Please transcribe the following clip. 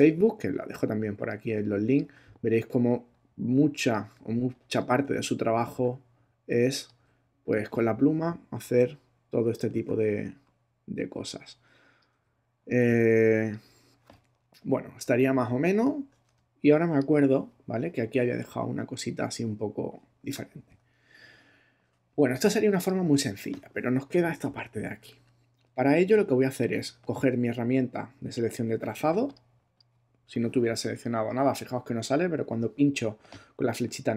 Facebook, que la dejo también por aquí en los links, veréis como mucha parte de su trabajo es, pues, con la pluma hacer todo este tipo de cosas. Bueno, estaría más o menos. Y ahora me acuerdo, ¿vale?, que aquí había dejado una cosita así un poco diferente. Bueno, esta sería una forma muy sencilla, pero nos queda esta parte de aquí. Para ello lo que voy a hacer es coger mi herramienta de selección de trazado. Si no tuviera seleccionado nada, fijaos que no sale, pero cuando pincho con la flechita